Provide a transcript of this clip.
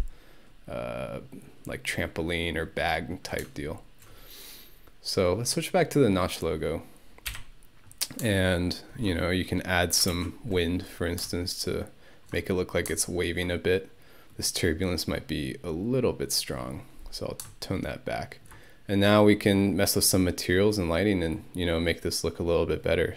like trampoline or bag type deal. So let's switch back to the Notch logo. And, you know, you can add some wind, for instance, to make it look like it's waving a bit. This turbulence might be a little bit strong, so I'll tone that back. And now we can mess with some materials and lighting and, you know, make this look a little bit better.